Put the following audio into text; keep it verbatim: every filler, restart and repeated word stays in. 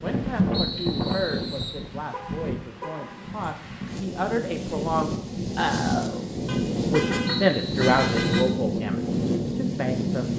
When Passepartout heard what the black boy was going to talk, he uttered a prolonged "Oh!" which extended throughout his vocal gamut to thank them